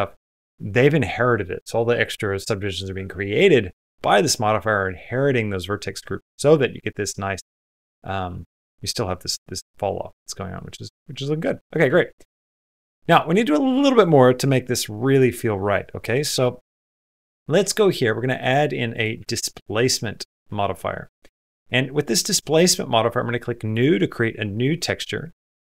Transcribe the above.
they've inherited it. So all the extra subdivisions are being created by this modifier, inheriting those vertex groups, so that you get this nice, you still have this fall off that's going on, which is looking good. Okay, great. Now we need to do a little bit more to make this really feel right. Okay, so let's go here. We're going to add in a displacement modifier. And with this displacement modifier, I'm going to click new to create a new texture.